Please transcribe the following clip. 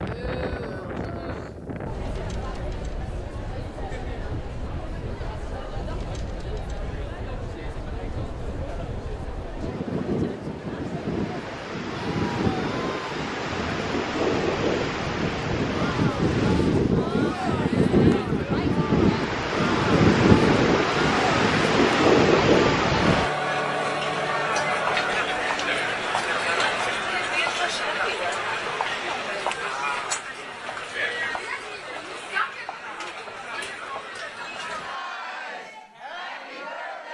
(no speech)